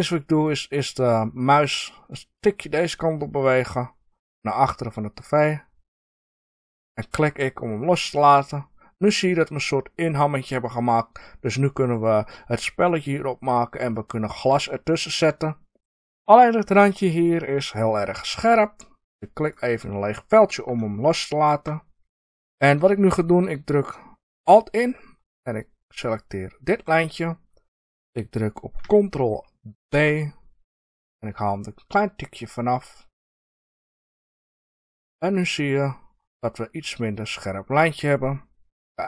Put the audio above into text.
Wat ik doe is de muis een tikje deze kant op bewegen. Naar achteren van de tv. En klik ik om hem los te laten. Nu zie je dat we een soort inhammetje hebben gemaakt. Dus nu kunnen we het spelletje hierop maken en we kunnen glas ertussen zetten. Alleen het randje hier is heel erg scherp. Ik klik even een leeg veldje om hem los te laten. En wat ik nu ga doen, ik druk Alt in. En ik selecteer dit lijntje. Ik druk op Ctrl D. En ik haal hem er een klein tikje vanaf. En nu zie je dat we iets minder scherp lijntje hebben.